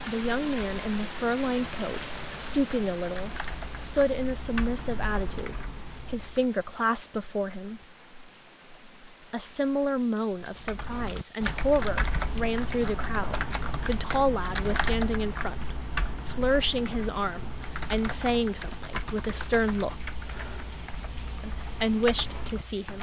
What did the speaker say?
The young man in the fur-lined coat, stooping a little, stood in a submissive attitude, his finger clasped before him. A similar moan of surprise and horror ran through the crowd. The tall lad was standing in front, flourishing his arm and saying something with a stern look, and wished to see him.